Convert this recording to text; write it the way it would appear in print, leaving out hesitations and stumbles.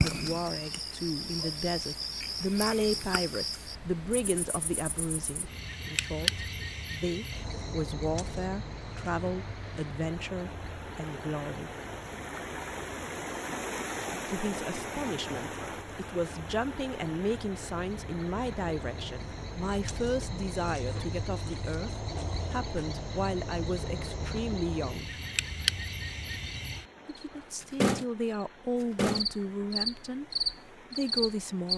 the Wareg too in the desert, the Malay pirates, the brigands of the Abruzzi. In short, there was warfare, travel, adventure, and glory. To his astonishment, it was jumping and making signs in my direction. My first desire to get off the earth happened while I was extremely young. Would you not stay till they are all gone to Roehampton? They go this morning.